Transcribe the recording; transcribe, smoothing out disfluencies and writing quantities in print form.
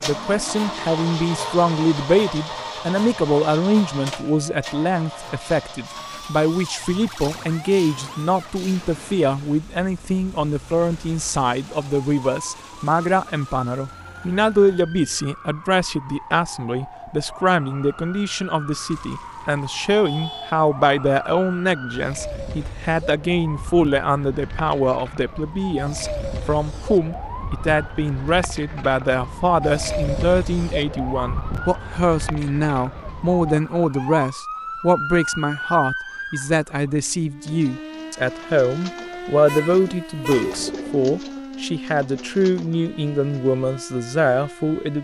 The question having been strongly debated, an amicable arrangement was at length effected, by which Filippo engaged not to interfere with anything on the Florentine side of the rivers Magra and Panaro. Rinaldo degli Albizzi addressed the assembly describing the condition of the city and showing how by their own negligence it had again fallen under the power of the plebeians from whom it had been wrested by their fathers in 1381. What hurts me now, more than all the rest, what breaks my heart, is that I deceived you. At home, were devoted to books, for she had the true New England woman's desire for education.